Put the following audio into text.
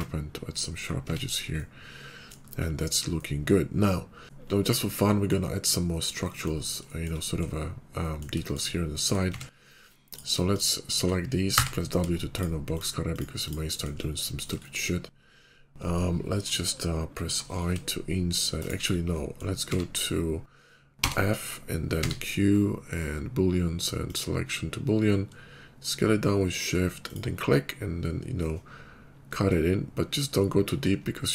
and to add some sharp edges here. And that's looking good. Now, just for fun, we're going to add some more structurals, sort of details here on the side. So let's select these, press W to turn on box cutter because we may start doing some stupid shit. Let's just press I to insert. Actually, no, let's go to F and then Q and booleans and selection to boolean. Scale it down with shift and then click and then, cut it in, but just don't go too deep because